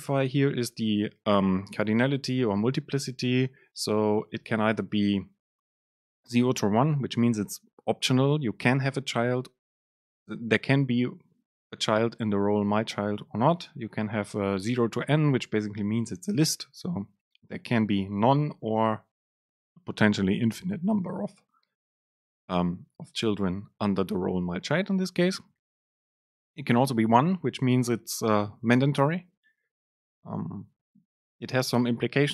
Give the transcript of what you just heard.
here is the cardinality or multiplicity. So it can either be 0 to 1, which means it's optional. You can have a child. There can be a child in the role my child or not. You can have 0 to n, which basically means it's a list. So there can be none or potentially infinite number of children under the role my child in this case. It can also be 1, which means it's mandatory. It has some implications.